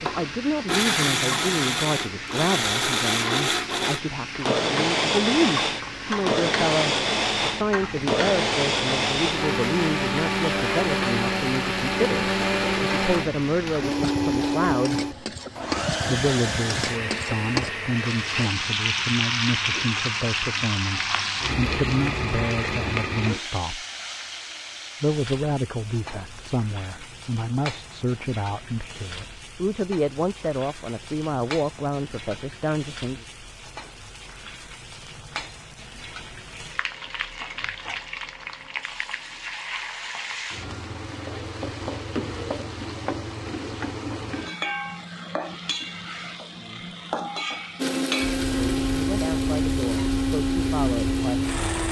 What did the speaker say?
I did not reason as I do in regard to this gravel, gentlemen. I should have to believe, my dear fellow. The science of the aerospace and of believable balloons is not yet developed enough for me to consider. I suppose that a murderer was left from the clouds. The villagers were astonished and enchanted with the magnificence of their performance, and could not bear to have them stop. There was a radical defect somewhere, and I must search it out and cure it. Rouletabille at once set off on a 3-mile walk round Professor Stangerson's. He went out by the door, closely followed by